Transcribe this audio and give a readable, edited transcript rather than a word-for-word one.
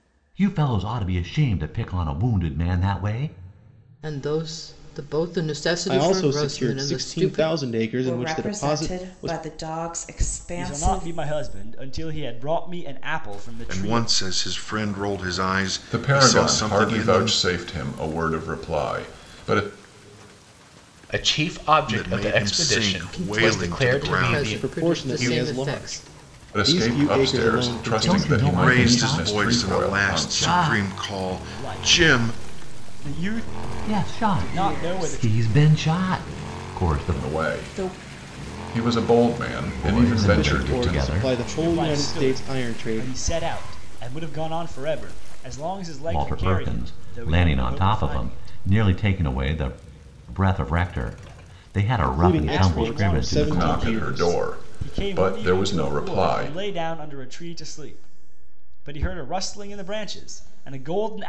"You fellows ought to be ashamed to pick on a wounded man that way." "And both the necessities for engrossment and the stupid..." I also secured 16,000 acres in which the deposit was... by the dog's expansive... He shall not be my husband until he had brought me an apple from the tree. And once, as his friend rolled his eyes, the paragon hardly vouchsafed him a word of reply, but a chief object of the expedition was declared to be the proportionately as large. But escaped upstairs, trusting that he might raised his voice in a last supreme call. "Jim!" The youth? Yes, shot. He's been shot. Of course, away. He was a bold man, and even ventured to supply the whole United States iron trade. But he set out, and would have gone on forever, as long as his legs would carry him. Landing on top of him, nearly taking away the breath of Rector. They had a rough and tumble scrimmage to knock at her door, but there was no reply. He lay down under a tree to sleep, but he heard a rustling in the branches, and a golden